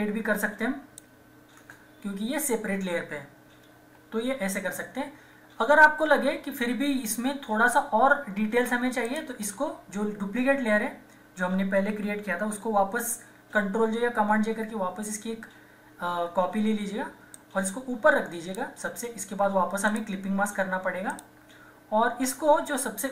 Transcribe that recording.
भी कर सकते हैं क्योंकि ये सेपरेट लेयर पे है, तो ये ऐसे कर सकते हैं। अगर आपको लगे कि फिर भी इसमें थोड़ा सा और डिटेल्स हमें चाहिए तो इसको जो डुप्लीकेट लेयर है जो हमने पहले क्रिएट किया था उसको वापस कंट्रोल जे या कमांड जे करके वापस इसकी एक कॉपी ले लीजिएगा और इसको ऊपर रख दीजिएगा सबसे। इसके बाद वापस हमें क्लिपिंग मास्क करना पड़ेगा और इसको जो सबसे